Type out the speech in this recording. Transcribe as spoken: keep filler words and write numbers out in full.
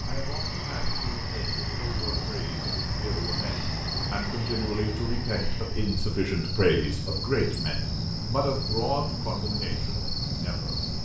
I want Pat to repent of over praise of ill men, and continually to repent of insufficient praise of great men, but of broad condemnation never.